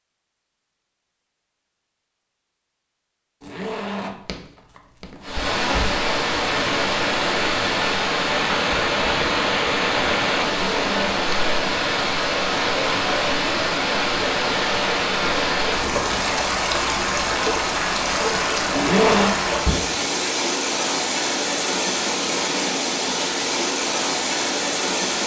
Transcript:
(no speech)